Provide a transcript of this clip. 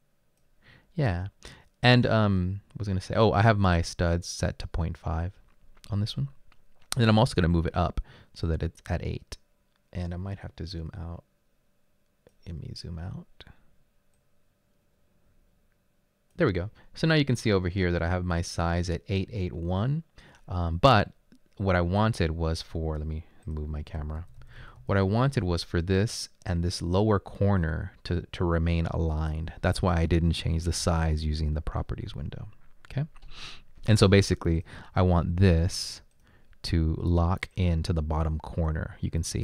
Yeah. And I was going to say, I have my studs set to 0.5 on this one. And then I'm also going to move it up so that it's at 8. And I might have to zoom out. Let me zoom out. There we go. So now you can see over here that I have my size at 881. But what I wanted was for, let me move my camera. What I wanted was for this and this lower corner to remain aligned. That's why I didn't change the size using the properties window. Okay. And so basically I want this to lock into the bottom corner. You can see